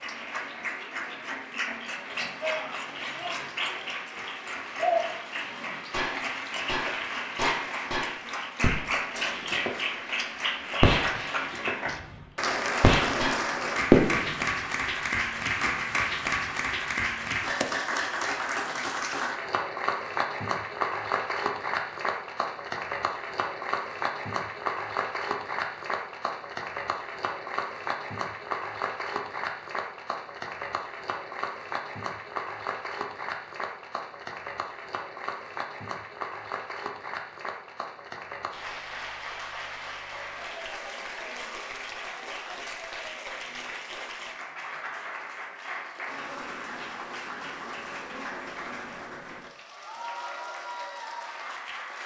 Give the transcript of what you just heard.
(no speech)